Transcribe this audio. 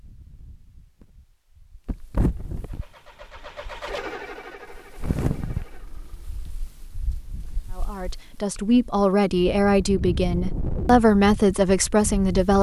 Art, dost weep already ere I do begin. Clever methods of expressing the development